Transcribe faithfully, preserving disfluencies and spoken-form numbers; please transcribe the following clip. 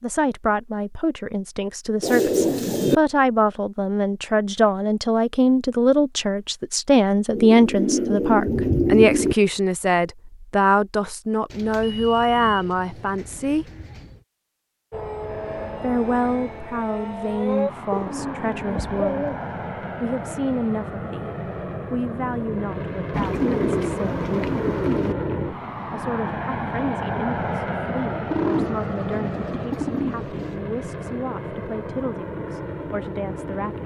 The sight brought my poacher instincts to the surface, but I bottled them and trudged on until I came to the little church that stands at the entrance to the park. And the executioner said, "Thou dost not know who I am, I fancy." "Farewell, proud, vain, false, treacherous world. We have seen enough of thee. We value not what thou canst say." A sort of half-frenzied impulse to flee towards modern modernity takes you captive and whisks you off to play tiddledywinks or to dance the racket.